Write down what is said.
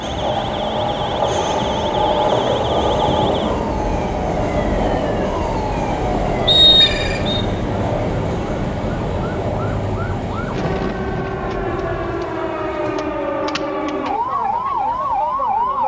(no speech)